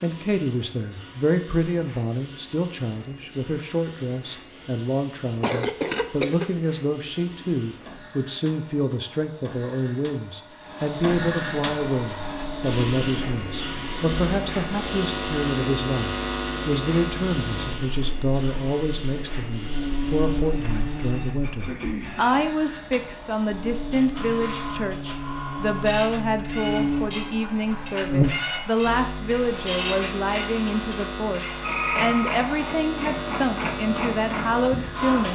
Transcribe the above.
And Katie was there, very pretty and bonny, still childish, with her short dress and long trousers, but looking as though she too would soon feel the strength of her own wings, and be able to fly away from her mother's nest. But perhaps the happiest period of his life was the return visit which his daughter always makes to him for a fortnight during the winter. I was fixed on the distant village church. The bell had tolled for the evening service. The last villager was lagging into the fort, and everything had sunk into that hallowed stillness